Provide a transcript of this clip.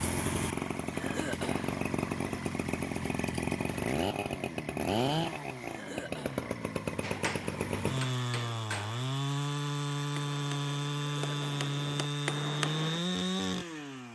(no speech)